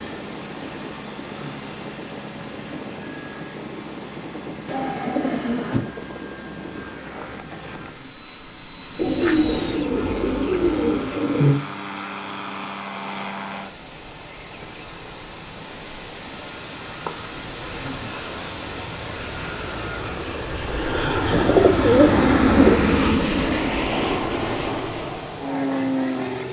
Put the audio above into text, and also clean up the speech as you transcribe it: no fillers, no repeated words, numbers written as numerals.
(no speech)